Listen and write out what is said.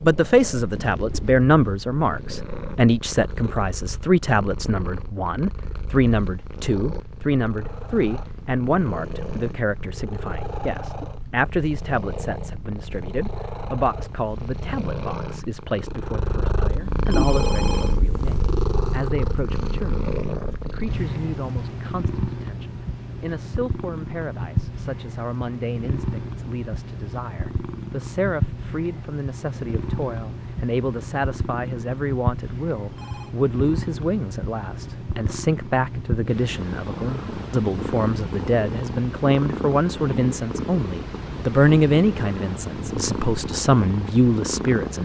But the faces of the tablets bear numbers or marks, and each set comprises 3 tablets numbered 1, 3 numbered 2, 3 numbered 3, and 1 marked with a character signifying yes. After these tablet sets have been distributed, a box called the tablet box is placed before the first player, and all is ready for the real game. As they approach maturity, the creatures need almost constant attention. In a silkworm paradise, such as our mundane instincts lead us to desire, the seraph, freed from the necessity of toil and able to satisfy his every want at will, would lose his wings at last and sink back into the condition of a gloom. Visible forms of the dead has been claimed for one sort of incense only. The burning of any kind of incense is supposed to summon viewless spirits